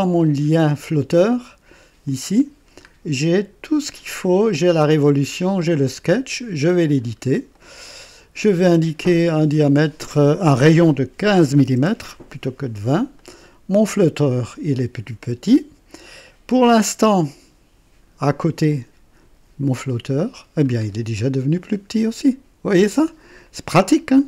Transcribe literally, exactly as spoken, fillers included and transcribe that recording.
Mon lien flotteur, ici, j'ai tout ce qu'il faut, j'ai la révolution, j'ai le sketch, je vais l'éditer. Je vais indiquer un diamètre, un rayon de quinze millimètres plutôt que de vingt. Mon flotteur, il est plus petit. Pour l'instant, à côté, mon flotteur, eh bien, il est déjà devenu plus petit aussi. Vous voyez ça? C'est pratique, hein?